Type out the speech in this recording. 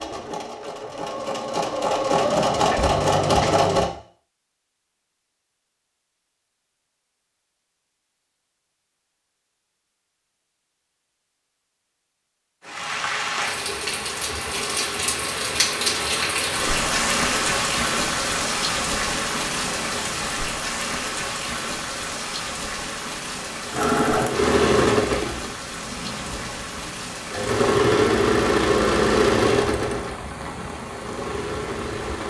(no speech)